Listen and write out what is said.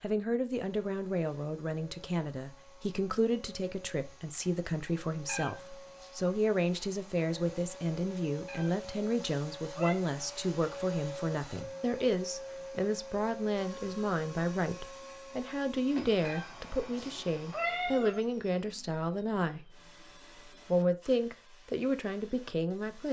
Having heard of the Underground Railroad running to Canada, he concluded to take a trip and see the country for himself. So he arranged his affairs with this end in view, and left Henry Jones with one less to work for him for nothing. There is, and this broad land is mine by right, and how do you dare to put me to shame by living in grander style than I? One would think that you were trying to be king in my place.